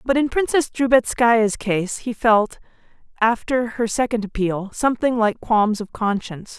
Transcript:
But in Princess Drubetskaya's case, he felt, after her second appeal, something like qualms of conscience.